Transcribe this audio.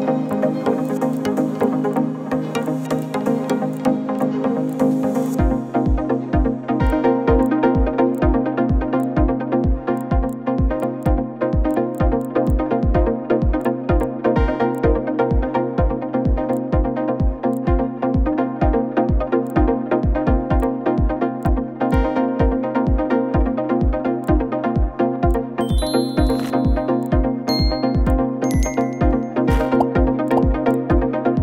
(no speech)